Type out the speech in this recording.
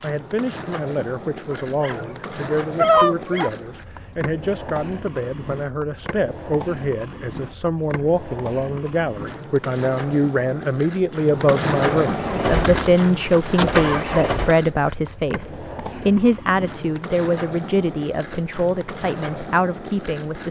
I had finished my letter, which was a long one, together with 2 or 3 others, and had just gotten to bed when I heard a step overhead as of someone walking along the gallery, which I now knew ran immediately above my room. Of the thin, choking haze that spread about his face. In his attitude there was a rigidity of controlled excitement out of keeping with the